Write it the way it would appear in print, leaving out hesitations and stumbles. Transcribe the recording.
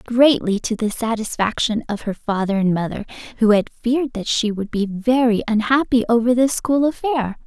greatly to the satisfaction of her father and mother, who had feared that she would be very unhappy over this school affair.